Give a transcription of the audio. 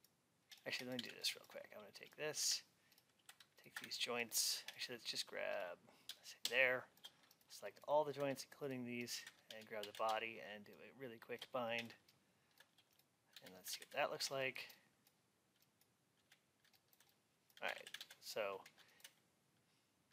Actually, let me do this real quick. I'm going to take this, take these joints. Actually, let's just grab, let's say there, select all the joints, including these, and grab the body and do a really quick bind. And let's see what that looks like. Alright, so